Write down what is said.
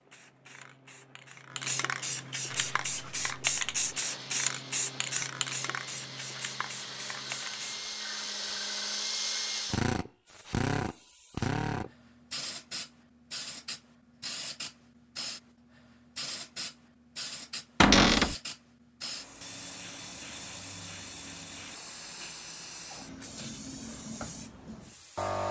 (no speech)